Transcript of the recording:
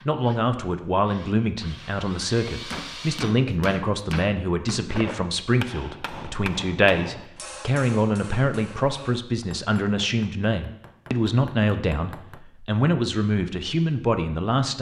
Not long afterward, while in Bloomington, out on the circuit, Mr. Lincoln ran across the man who had disappeared from Springfield between 2 days, carrying on an apparently prosperous business under an assumed name. It was not nailed down, and when it was removed, a human body in the last